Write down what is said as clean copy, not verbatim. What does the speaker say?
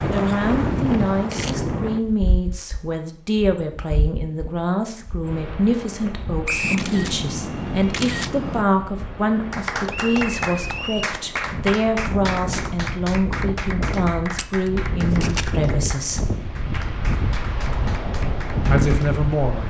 Around the nicest green meads, where the deer were playing in the grass, grew magnificent oaks and beeches, and if the bark of one of the trees was cracked, there grass and long creeping plants grew in the crevices. As if nevermore,